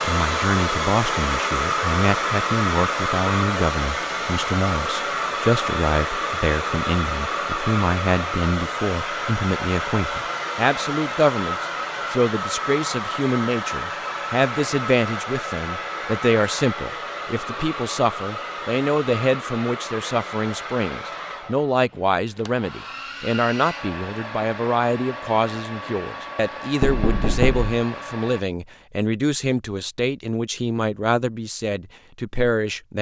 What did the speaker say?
On my journey to Boston this year, I met at New York with our new governor, Mr. Morris, just arrived there from England, with whom I had been before intimately acquainted. Absolute governments, through the disgrace of human nature, have this advantage with them, that they are simple. If the people suffer, they know the head from which their suffering springs, know likewise the remedy, and are not bewildered by a variety of causes and cures, that either would disable him from living, and reduce him to a state in which he might rather be said to perish than